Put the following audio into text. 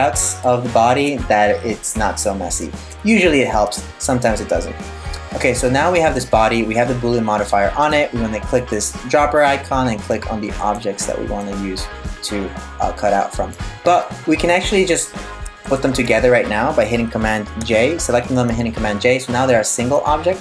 parts of the body that it's not so messy. Usually it helps, sometimes it doesn't. Okay, so now we have this body, we have the Boolean modifier on it. We're going to click this dropper icon and click on the objects that we want to use to cut out from. But we can actually just put them together right now by hitting Command J, selecting them and hitting Command J. So now they're a single object.